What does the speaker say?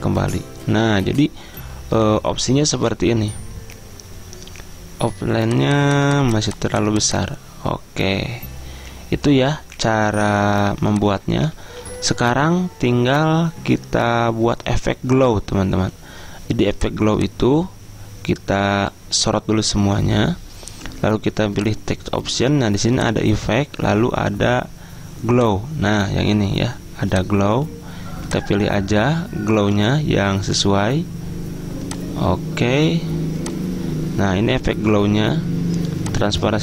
kembali. Nah, jadi opsinya seperti ini. Offline-nya masih terlalu besar. Oke, itu ya cara membuatnya. Sekarang tinggal kita buat efek glow, teman-teman. Jadi efek glow itu kita sorot dulu semuanya, lalu kita pilih text option. Nah, di sini ada efek, lalu ada glow. Nah, yang ini ya, ada glow. Kita pilih aja glow-nya yang sesuai. Oke. Nah, ini efek glow-nya. Transparansi